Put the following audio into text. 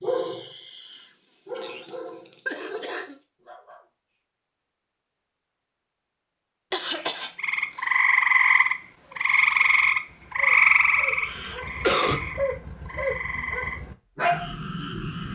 (no speech)